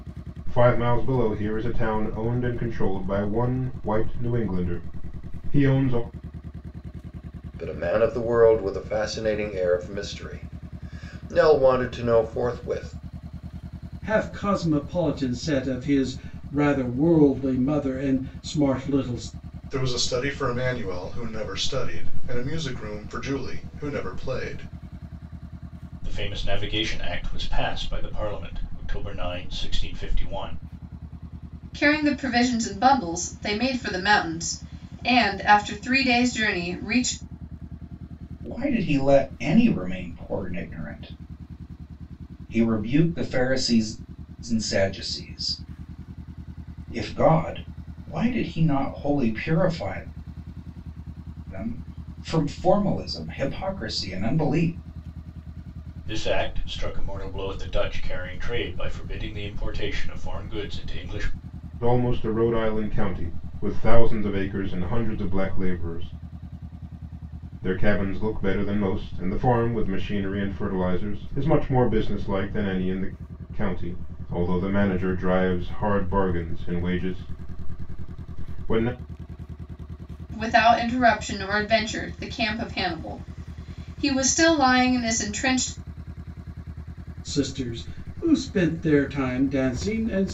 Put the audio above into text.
5 miles below here is a town owned and controlled by one white New Englander. He owns all... But a man of the world with a fascinating air of mystery. Nell wanted to know forthwith. Half cosmopolitan set of his rather worldly mother and smart little... There was a study for Emmanuel, who never studied, and a music room for Julie, who never played. The famous Navigation Act was passed by the Parliament, October 9, 1651. Carrying the provisions in bundles, they made for the mountains, and, after 3 days' journey, reached... Why did he let any remain poor and ignorant? He rebuked the Pharisees and Sadducees. If God, why did he not wholly purify them from formalism, hypocrisy, and unbelief? This act struck a mortal blow at the Dutch carrying trade by forbidding the importation of foreign goods into English... Almost a Rhode Island county, with thousands of acres and hundreds of black laborers. Their cabins look better than most, and the farm, with machinery and fertilizers, is much more businesslike than any in the county, although the manager drives hard bargains in wages. Without interruption or adventure, the camp of Hannibal. He was still lying in his entrenched... Sisters, who spent their time dancing and